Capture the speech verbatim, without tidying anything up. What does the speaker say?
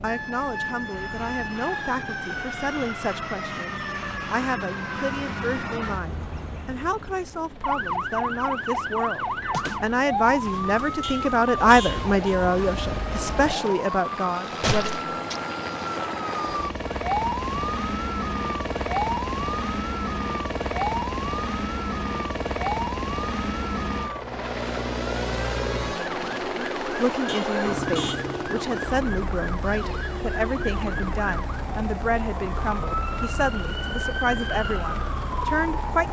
I acknowledge humbly that I have no faculty for settling such questions. I have a Euclidean earthly mind, and how could I solve problems that are not of this world? And I advise you never to think about it either, my dear Alyosha, especially about God, whether looking into his face, which had suddenly grown brighter, that everything had been done, and the bread had been crumbled, he suddenly, to the surprise of everyone, turned quite